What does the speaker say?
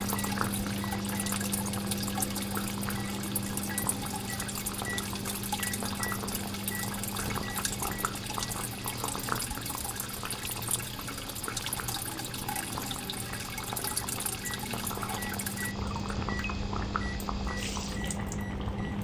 (no speech)